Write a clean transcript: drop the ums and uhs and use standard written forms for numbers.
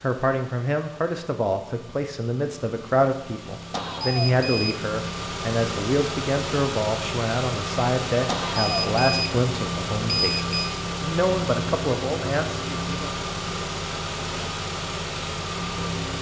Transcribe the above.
Her parting from him, hardest of all, took place in the midst of a crowd of people. Then he had to leave her, and as the wheels began to revolve, she went out on the side deck to have the last glimpse of the home faces. No one but a couple of old ants